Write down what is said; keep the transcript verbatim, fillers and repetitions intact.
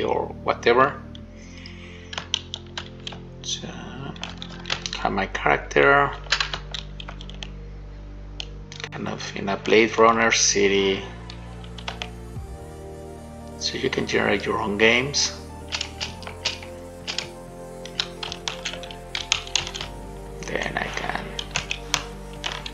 or whatever. So have my character kind of in a Blade Runner city. So you can generate your own games. Then I can